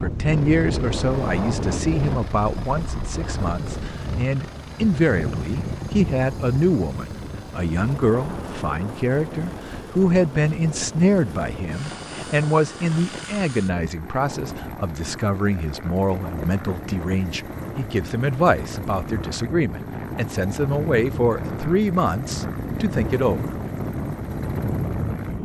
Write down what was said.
For 10 years or so, I used to see him about once in 6 months, and invariably he had a new woman, a young girl, fine character, who had been ensnared by him and was in the agonizing process of discovering his moral and mental derangement. He gives them advice about their disagreement and sends them away for 3 months to think it over.